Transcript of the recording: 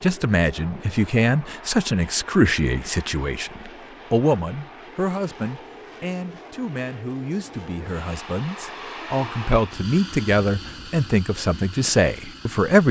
Just imagine, if you can, such an excruciating situation. A woman, her husband, and two men who used to be her husbands, all compelled to meet together and think of something to say. For every